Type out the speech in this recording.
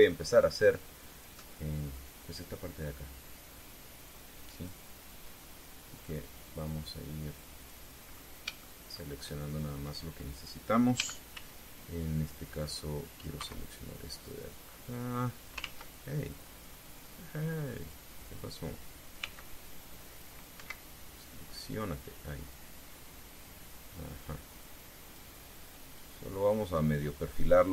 Voy a empezar a hacer pues esta parte de acá, ¿sí? Así que vamos a ir seleccionando nada más lo que necesitamos. En este caso quiero seleccionar esto de acá. Hey, ¿qué pasó? Seleccionate ahí. Ajá. Solo vamos a medio perfilarlo